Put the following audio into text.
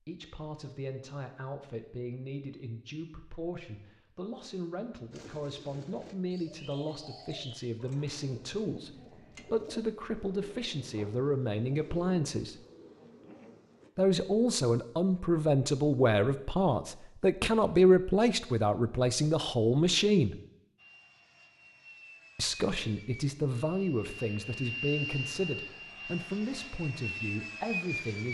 each part of the entire outfit being needed in due proportion, the loss in rental would correspond not merely to the lost efficiency of the missing tools, but to the crippled efficiency of the remaining appliances. There is also an unpreventable wear of parts that cannot be replaced without replacing the whole machine. Discussion, it is the value of things that is being considered, and from this point of view, everything is